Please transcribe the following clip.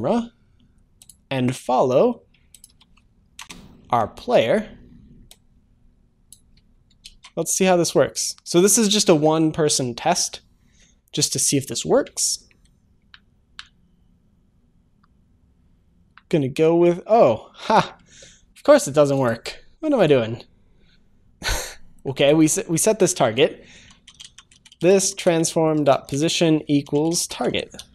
and follow our player. Let's see how this works. So this is just a one-person test, just to see if this works. Gonna go with, oh, ha, of course it doesn't work. What am I doing? Okay, we set this target. This transform.position equals target.